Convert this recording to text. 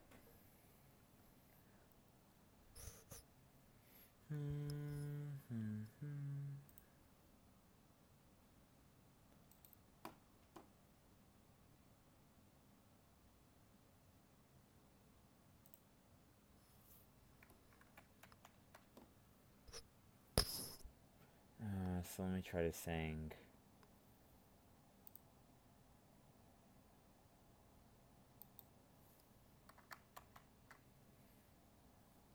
So let me try to sing.